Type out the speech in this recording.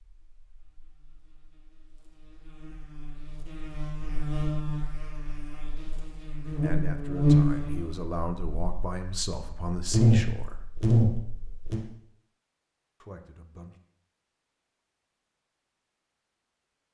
And after a time, he was allowed to walk by himself upon the seashore. Collected a bunch